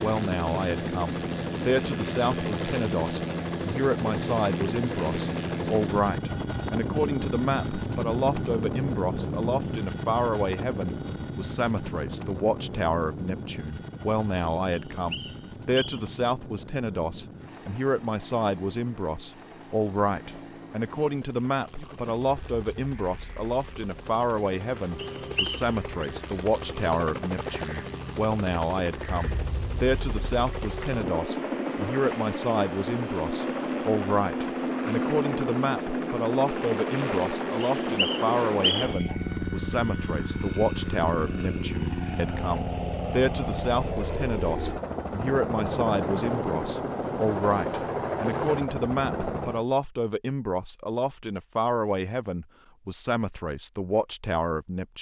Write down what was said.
Well, now I had come. There to the south was Tenedos, and here at my side was Imbros, all right, and according to the map, but aloft over Imbros, aloft in a faraway heaven, was Samothrace, the watchtower of Neptune. Well, now I had come. There to the south was Tenedos, and here at my side was Imbros, all right, and according to the map, but aloft over Imbros, aloft in a faraway heaven, was Samothrace, the watchtower of Neptune. Well, now I had come. There to the south was Tenedos, and here at my side was Imbros, all right, and according to the map, but aloft over Imbros, aloft in a faraway heaven, was Samothrace, the watchtower of Neptune, had come. There to the south was Tenedos, and here at my side was Imbros, all right, and according to the map, but aloft over Imbros, aloft in a faraway heaven, was Samothrace, the watchtower of Neptune.